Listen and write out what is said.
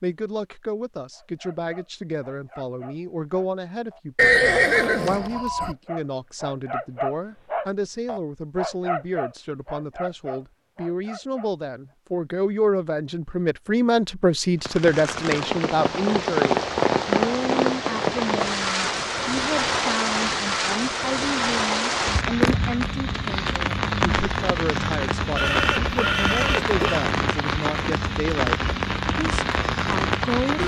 May good luck go with us. Get your baggage together and follow me, or go on ahead a few paces. While he was speaking, a knock sounded at the door, and a sailor with a bristling beard stood upon the threshold. Be reasonable, then. Forego your revenge and permit free men to proceed to their destination without injury. Morning after morning, he had found an untidy room and an empty table. He picked out a retired spot on the seat, but never stayed down, as it was not yet daylight. This